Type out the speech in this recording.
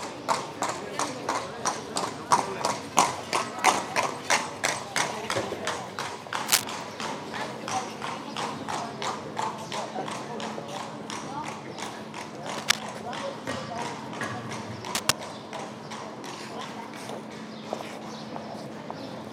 (no speech)